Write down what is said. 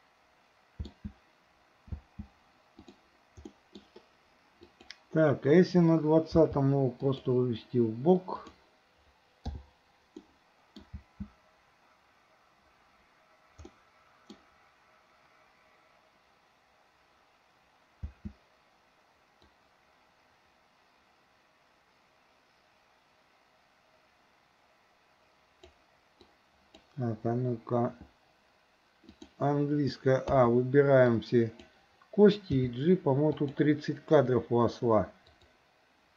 Так, а если на 20-м его просто вывести в бок? Так, а ну-ка. Английская А. Выбираем все кости и G. По-моему, тут 30 кадров у осла.